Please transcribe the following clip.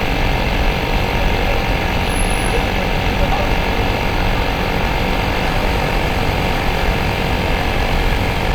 (no speech)